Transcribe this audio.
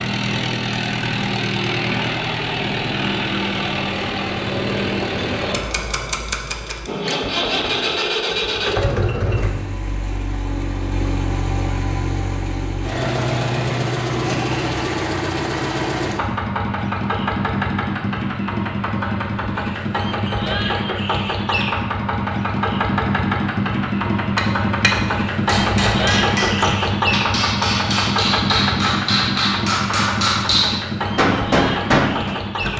(no speech)